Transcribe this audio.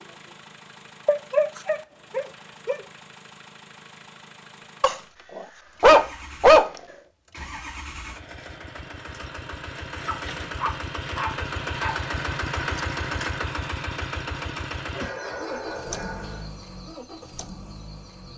(no speech)